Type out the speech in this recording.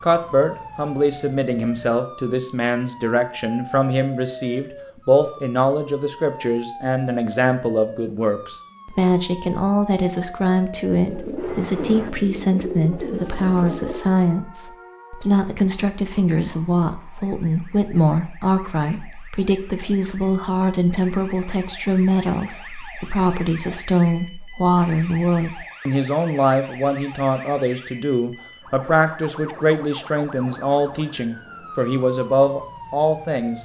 Cuthbert, humbly submitting himself to this man's direction, from him received both a knowledge of the Scriptures and an example of good works. Magic and all that is ascribed to it is a deep presentiment of the powers of science. Do not the constructive fingers of Watt, Fulton, Whitmore, Arkwright predict the fusible, hard, and temperable texture of metals, the properties of stone, water, and wood? In his own life, what he taught others to do, a practice which greatly strengthens all teaching, for he was above all things